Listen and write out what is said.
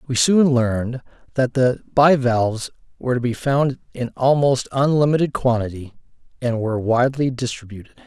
We soon learned that the bivalves were to be found in almost unlimited quantity and were widely distributed.